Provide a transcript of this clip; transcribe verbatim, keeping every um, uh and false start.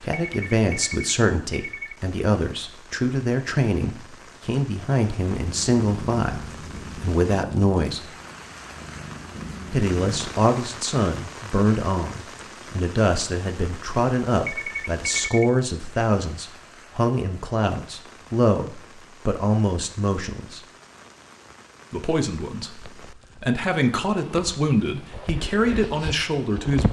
Caddick advanced with certainty, and the others, true to their training, came behind him in single file, and without noise. Pitiless August sun burned on, and the dust that had been trodden up by the scores of thousands hung in clouds, low, but almost motionless. The poisoned ones. And having caught it thus wounded, he carried it on his shoulder to his